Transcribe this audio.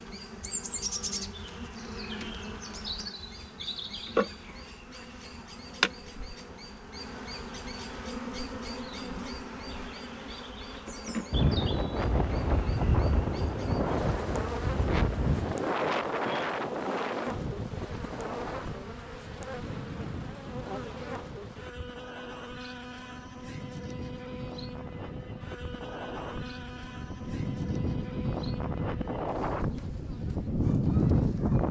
(no speech)